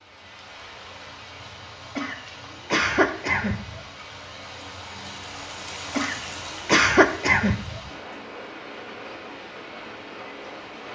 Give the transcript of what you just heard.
(no speech)